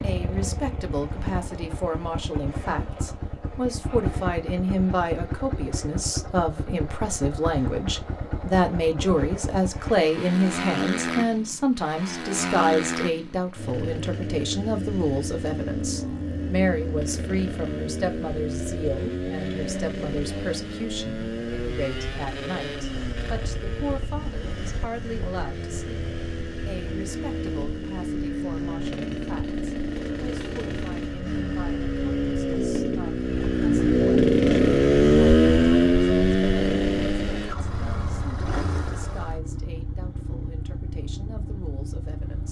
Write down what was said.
a respectable capacity for marshalling facts, was fortified in him by a copiousness of impressive language that made juries as clay in his hands and sometimes disguised a doubtful interpretation of the rules of evidence. Mary was free from her stepmother's zeal and her stepmother's persecution, late at night, but the poor father was hardly allowed to sleep. A respectable capacity for marshalling facts was fortified in him by the consciousness of impressive language and sometimes disguised a doubtful interpretation of the rules of evidence.